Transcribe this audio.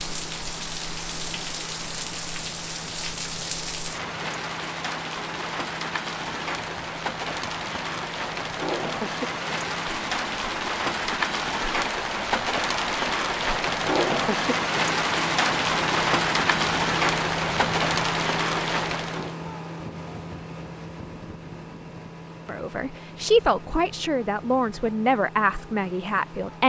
She felt quite sure that Lawrence would never ask Maggie Hatfield